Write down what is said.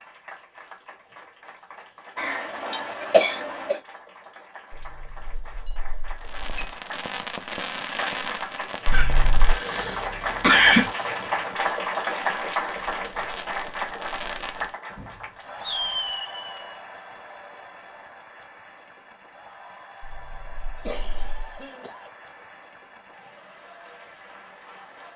(no speech)